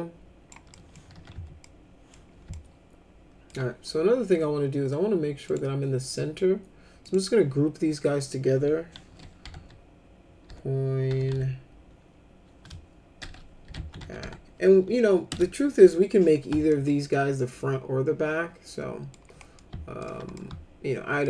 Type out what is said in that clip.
Alright, so another thing I want to do is I want to make sure that I'm in the center. So I'm just going to group these guys together. Coin back. And, you know, the truth is we can make either of these guys the front or the back. So, you know, I